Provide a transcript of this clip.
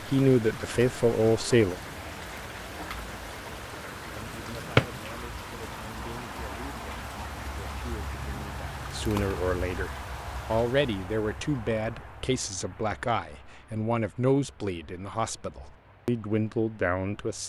He knew that the faithful old sailor sooner or later. Already there were 2 bad cases of black eye and one of nosebleed in the hospital. He dwindled down to a